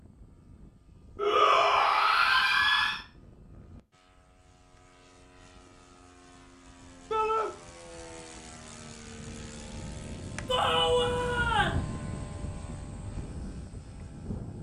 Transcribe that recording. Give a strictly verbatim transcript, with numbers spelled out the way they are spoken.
(no speech)